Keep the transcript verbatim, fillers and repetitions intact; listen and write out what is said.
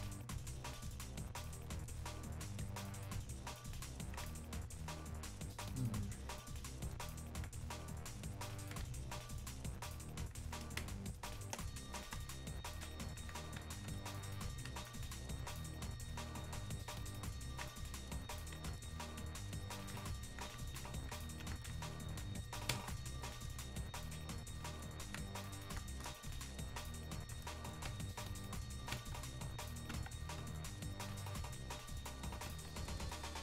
(no speech)